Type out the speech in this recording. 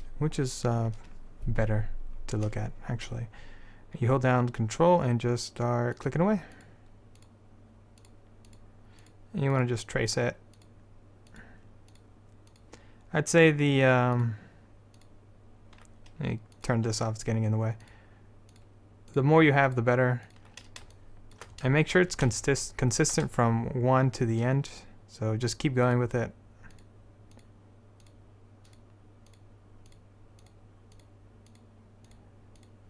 which is better to look at actually. You hold down Control and just start clicking away. And you want to just trace it. I'd say the let me turn this off, it's getting in the way. The more you have, the better. And make sure it's consistent from 1 to the end. So just keep going with it.